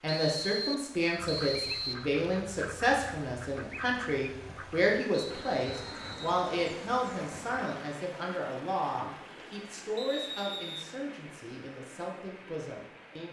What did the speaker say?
and the circumstance of its prevailing successfulness in the country where he was placed, while it held him silent as if under a law, heaped stores of insurgency in the Celtic bosom.